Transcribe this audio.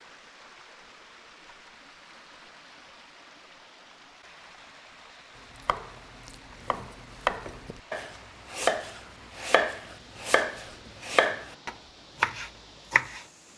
(no speech)